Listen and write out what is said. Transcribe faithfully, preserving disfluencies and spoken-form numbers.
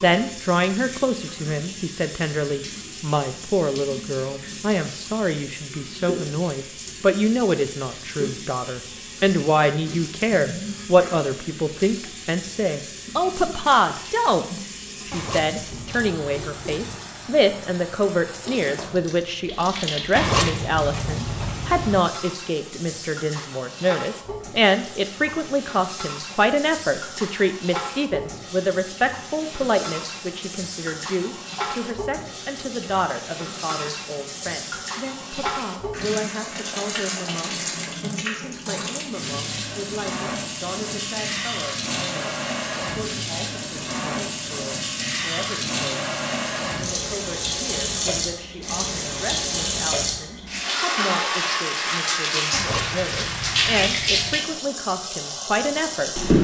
Then, drawing her closer to him, he said tenderly, "My poor little girl, I am sorry you should be so annoyed, but you know it is not true, daughter. And why need you care what other people think and say?" "Oh, Papa, don't!" she said, turning away her face. This, and the covert sneers with which she often addressed Miss Allison, had not escaped Mister Dinsmore's notice, and it frequently cost him quite an effort to treat Miss Stevens with the respectful politeness which he considered due to her sex and to the daughter of his father's old friend. "Then, Papa, will I have to call her Mamma? And do you think my own Mamma would like it?" "John is a sad fellow, I know. Of course all sisters are like spoiled, wherever he goes." And the covert sneers with which she often addressed Miss Allison had not escaped Mister Dinsmore's notice, and it frequently cost him quite an effort